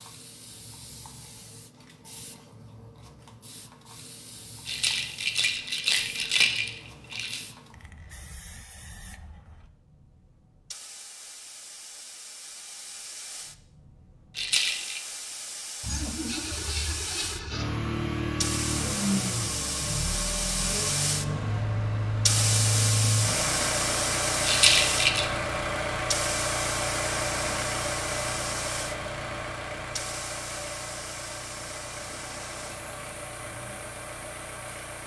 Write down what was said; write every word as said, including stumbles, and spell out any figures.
(no speech)